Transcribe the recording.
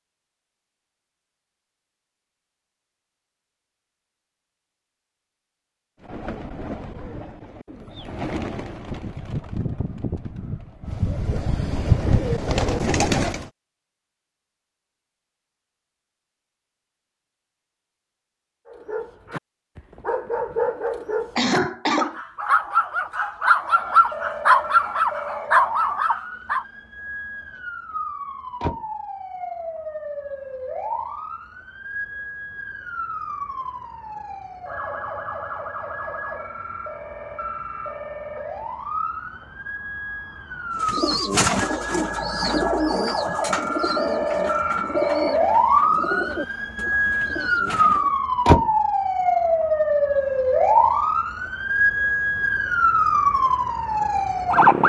(no speech)